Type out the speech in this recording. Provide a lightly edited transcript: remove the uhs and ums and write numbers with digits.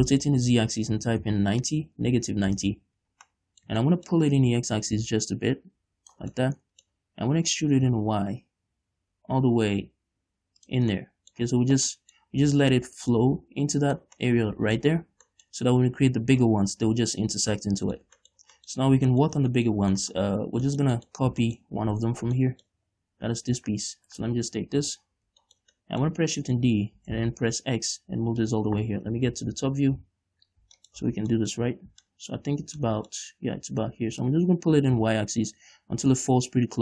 rotating the z-axis and type in 90, negative 90. And I'm going to pull it in the x-axis just a bit, like that. I'm going to extrude it in y, all the way in there. Okay, so we just let it flow into that area right there, so that when we create the bigger ones, they will just intersect into it. So now we can work on the bigger ones. We're just going to copy one of them from here. That is this piece. So let me just take this. I'm going to press Shift and D and then press X and move this all the way here. Let me get to the top view so we can do this right. So I think it's about, yeah, it's about here. So I'm just going to pull it in y-axis until it falls pretty close.